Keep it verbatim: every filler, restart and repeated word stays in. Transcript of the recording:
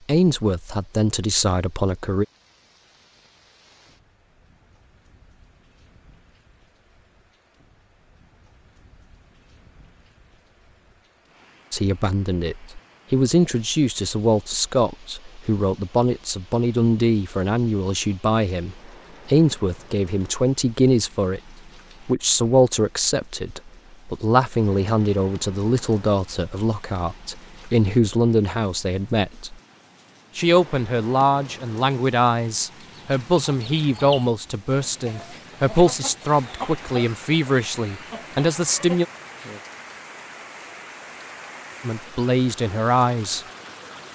Ainsworth had then to decide upon a career. He abandoned it. He was introduced to Sir Walter Scott, who wrote the Bonnets of Bonnie Dundee for an annual issued by him. Ainsworth gave him twenty guineas for it, which Sir Walter accepted, but laughingly handed over to the little daughter of Lockhart, in whose London house they had met. She opened her large and languid eyes. Her bosom heaved almost to bursting. Her pulses throbbed quickly and feverishly, and as the stimulant blazed in her eyes,